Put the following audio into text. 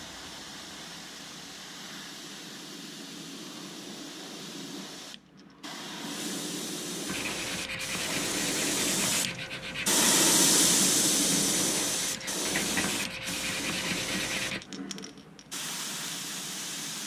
(no speech)